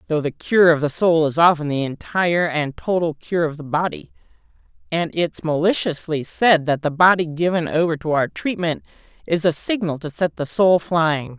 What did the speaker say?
though the cure of the soul is often the entire and total cure of the body. And it's maliciously said that the body given over to our treatment is a signal to set the soul flying.